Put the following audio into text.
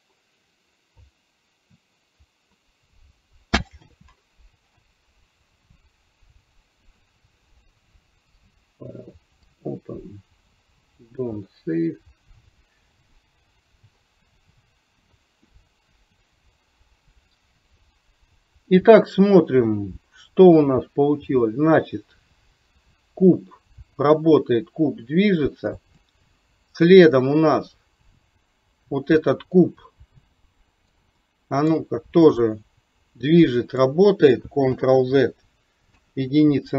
File open, don't save. Итак, смотрим, что у нас получилось. Значит, куб работает, куб движется. Следом у нас вот этот куб, а ну-ка, тоже движет, работает. Ctrl-Z, единица